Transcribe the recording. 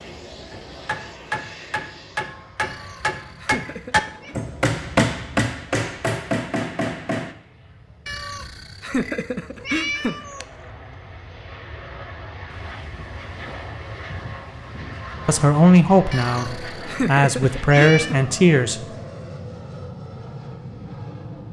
Was her only hope now, as with prayers and tears